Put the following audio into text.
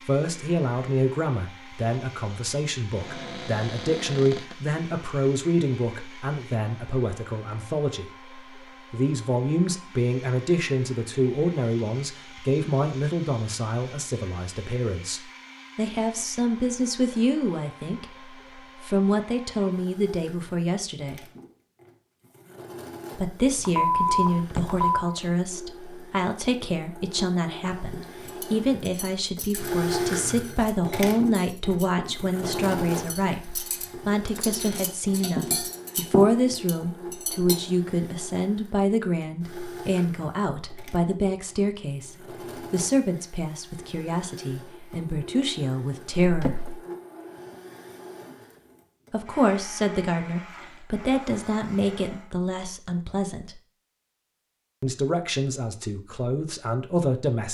First he allowed me a grammar, then a conversation book, then a dictionary, then a prose reading book, and then a poetical anthology. These volumes, being an addition to the 2 ordinary ones, gave my little domicile a civilized appearance. They have some business with you, I think, from what they told me the day before yesterday. But this year, continued the horticulturist, I'll take care it shall not happen, even if I should be forced to sit by the whole night to watch when the strawberries are ripe. Monte Cristo had seen enough. Before this room, to which you could ascend by the grand, and go out by the back staircase, the servants passed with curiosity, and Bertuccio with terror. Of course, said the gardener, but that does not make it the less unpleasant. Directions as to clothes and other domestic